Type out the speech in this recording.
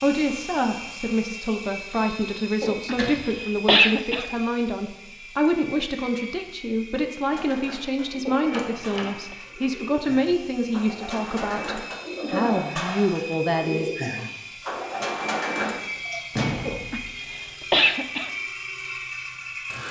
"Oh dear sir," said Mrs. Tulliver, frightened at a result so different from the one she had fixed her mind on, "I wouldn't wish to contradict you, but it's like enough he's changed his mind with this illness. He's forgotten many things he used to talk about." "How beautiful that is."